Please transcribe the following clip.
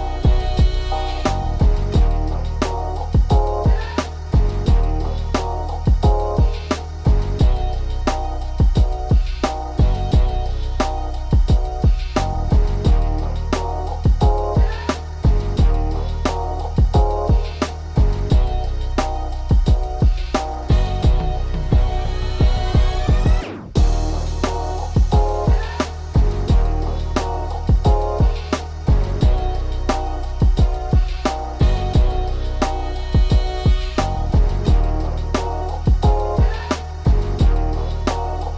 (no speech)